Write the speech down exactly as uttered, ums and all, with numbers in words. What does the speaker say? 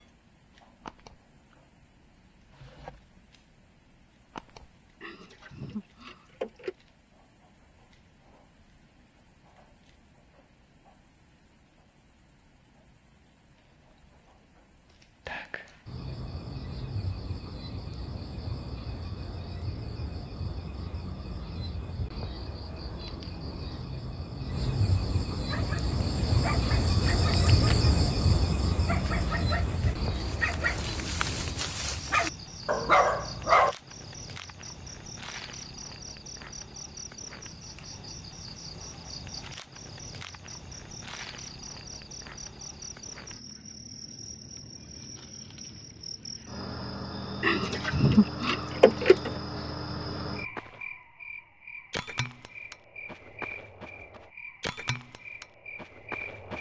(no speech)